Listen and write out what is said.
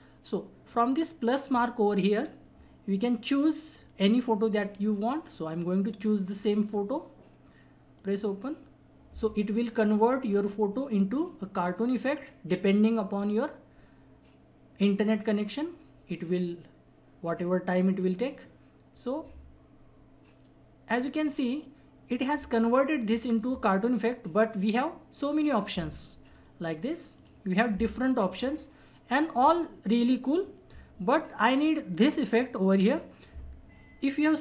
So from this plus mark over here, we can choose any photo that you want. So I'm going to choose the same photo, press open. So it will convert your photo into a cartoon effect depending upon your internet connection. It will, whatever time it will take. So as you can see, it has converted this into a cartoon effect, but we have so many options like this. We have different options and all really cool, but I need this effect over here. If you have